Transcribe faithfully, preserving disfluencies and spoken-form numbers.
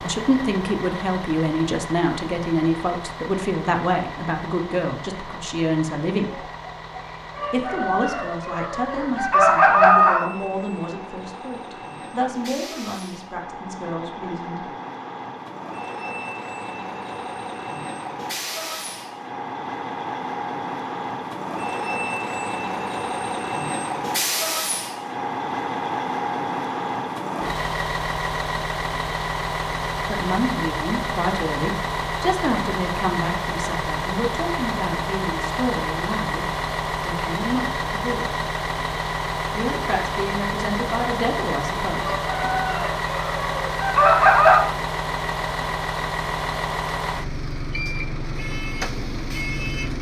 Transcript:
I shouldn't think it would help you any just now to get in any folks that would feel that way about the good girl just because she earns her living. If the Wallace girls liked her, there must be something in the girl more than was at first thought. Thus more than one of Miss Braxton's girls reasoned. Month evening, quite early, just after they'd come back from supper and were talking about reading a story aloud, there came a knock at the door. The old brat's being represented by the devil, I suppose.